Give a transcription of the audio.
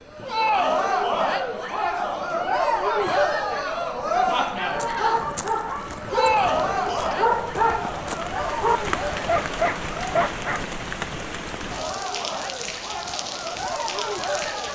(no speech)